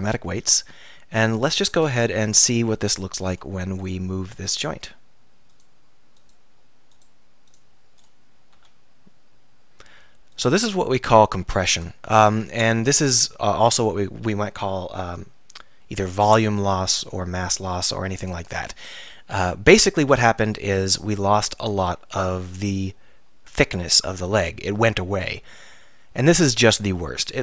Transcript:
automatic weights. And let's just go ahead and see what this looks like when we move this joint. So this is what we call compression, and this is also what we might call either volume loss or mass loss or anything like that. Basically what happened is we lost a lot of the thickness of the leg. It went away. And this is just the worst.